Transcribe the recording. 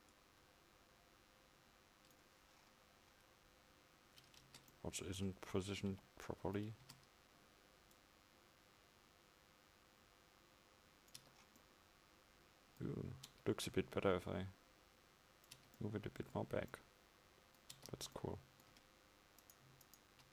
Which isn't positioned properly. Ooh, looks a bit better if I move it a bit more back. That's cool.